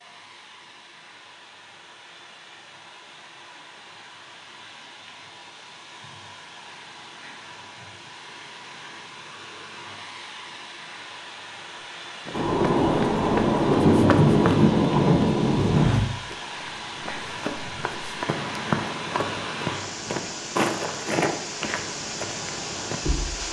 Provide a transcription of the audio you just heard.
(no speech)